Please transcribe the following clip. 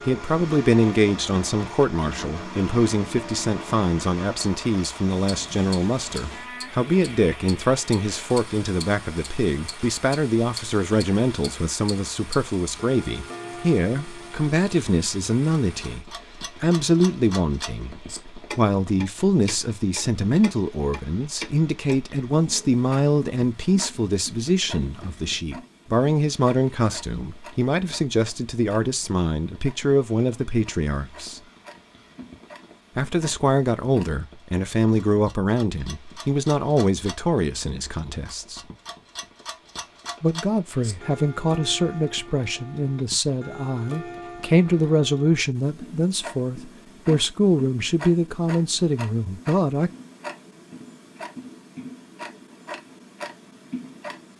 He had probably been engaged on some court-martial, imposing 50-cent fines on absentees from the last general muster. Howbeit Dick, in thrusting his fork into the back of the pig, bespattered the officer's regimentals with some of the superfluous gravy. Here, combativeness is a nullity, absolutely wanting, while the fullness of the sentimental organs indicate at once the mild and peaceful disposition of the sheep. Barring his modern costume, he might have suggested to the artist's mind a picture of one of the patriarchs. After the squire got older, and a family grew up around him, he was not always victorious in his contests. But Godfrey, having caught a certain expression in the said eye, came to the resolution that thenceforth their schoolroom should be the common sitting room. God,